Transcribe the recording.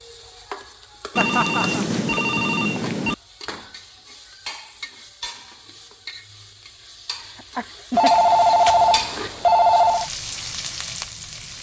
(no speech)